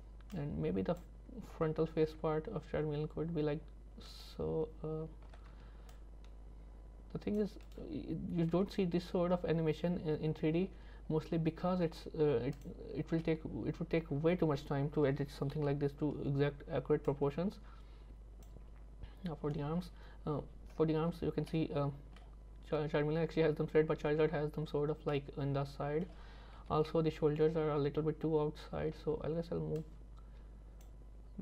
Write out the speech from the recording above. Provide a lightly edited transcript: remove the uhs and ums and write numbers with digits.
and maybe the frontal face part of treadmill could be like so. The thing is, you don't see this sort of animation in 3D mostly because it would take way too much time to edit something like this to exact accurate proportions. Now for the arms, you can see Charmeleon actually has them straight, but Charizard has them sort of like on the side. Also the shoulders are a little bit too outside, so I guess I'll move